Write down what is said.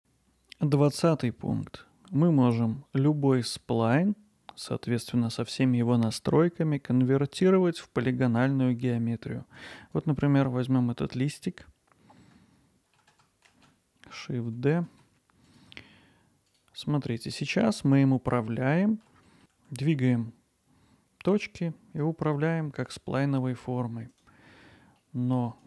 20 пункт. Мы можем любой сплайн, соответственно, со всеми его настройками, конвертировать в полигональную геометрию. Вот, например, возьмем этот листик. Shift-D. Смотрите, сейчас мы им управляем, двигаем точки и управляем как сплайновой формой. Но